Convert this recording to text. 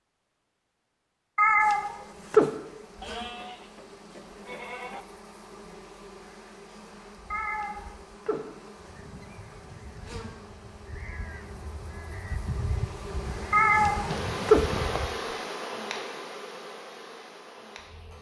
(no speech)